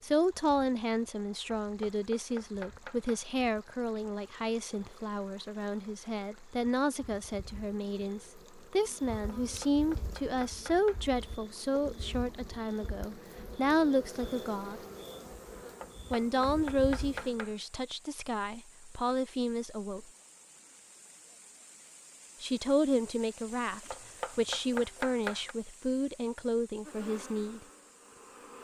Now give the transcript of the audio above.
So tall and handsome and strong did Odysseus look, with his hair curling like hyacinth flowers around his head, that Nausicaa said to her maidens, "This man, who seemed to us so dreadful so short a time ago, now looks like a god." When dawn's rosy fingers touched the sky, Polyphemus awoke. She told him to make a raft, which she would furnish with food and clothing for his need.